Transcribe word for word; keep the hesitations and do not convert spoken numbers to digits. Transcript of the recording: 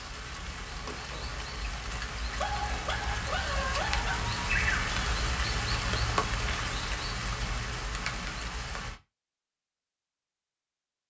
(no speech)